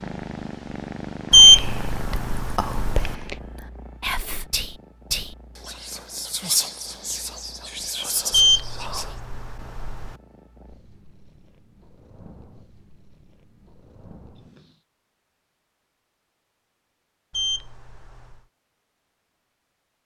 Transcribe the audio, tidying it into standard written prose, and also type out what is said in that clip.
FTT.